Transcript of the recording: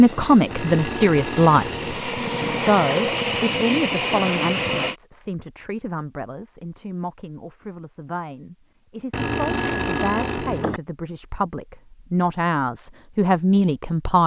a comic than a serious light. So, if any of the following anecdotes seem to treat of umbrellas in too mocking or frivolous a vein, it is the fault of the bad taste of the British public, not ours, who have merely compiled